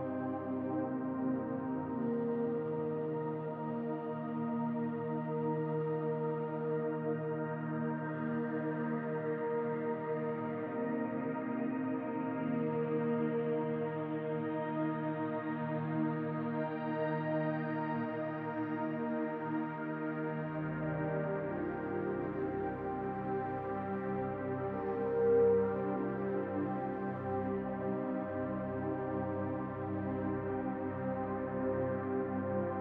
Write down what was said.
(no speech)